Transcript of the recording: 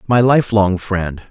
My lifelong friend.